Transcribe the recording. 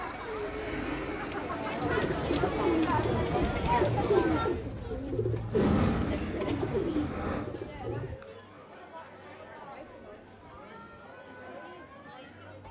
(no speech)